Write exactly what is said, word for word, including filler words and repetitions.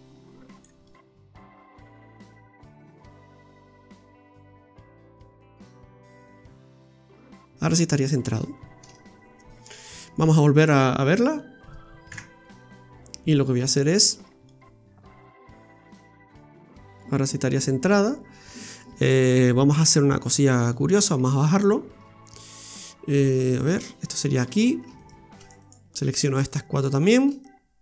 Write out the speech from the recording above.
Ahora sí estaría centrado. Vamos a volver a, a verla. Y lo que voy a hacer es... Ahora sí estaría centrada. Eh, vamos a hacer una cosilla curiosa. Vamos a bajarlo. Eh, a ver, esto sería aquí. Selecciono estas cuatro también.